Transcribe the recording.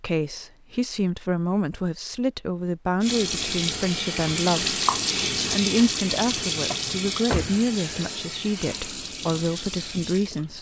case, he seemed for a moment to have slid over the boundary between friendship and love, and the instant afterwards he regretted nearly as much as she did, although for different reasons.